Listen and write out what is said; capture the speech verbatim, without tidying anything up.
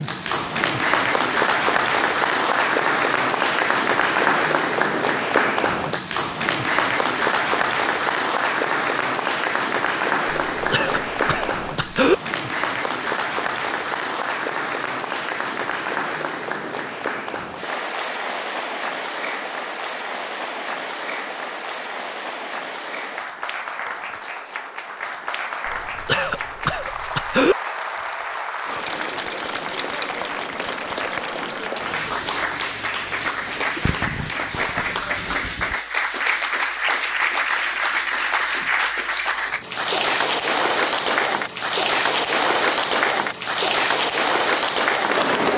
(no speech)